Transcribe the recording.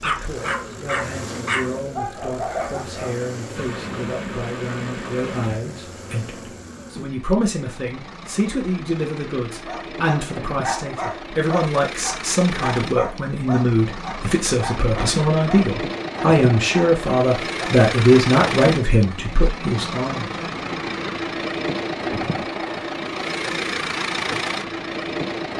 So the other handsome girl with dark cross hair and face with upright round grey eyes. So when you promise him a thing, see to it that you deliver the goods, and for the price stated. Everyone likes some kind of work when in the mood, if it serves a purpose or an ideal. I am sure, Father, that it is not right of him to put his arm.